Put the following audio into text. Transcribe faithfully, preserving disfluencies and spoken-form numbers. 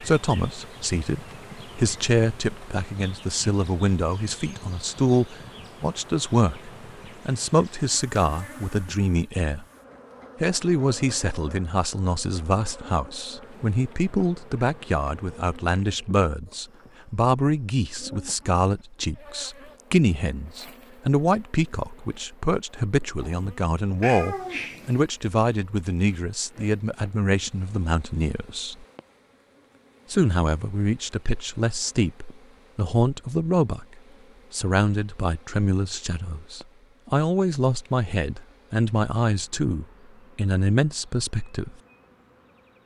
Sir Thomas, seated, his chair tipped back against the sill of a window, his feet on a stool, watched us work, and smoked his cigar with a dreamy air. Scarcely was he settled in Hasselnoss's vast house, when he peopled the backyard with outlandish birds, Barbary geese with scarlet cheeks, guinea hens, and a white peacock which perched habitually on the garden wall, and which divided with the negress the adm admiration of the mountaineers. Soon, however, we reached a pitch less steep, the haunt of the roebuck, surrounded by tremulous shadows. I always lost my head, and my eyes too, in an immense perspective.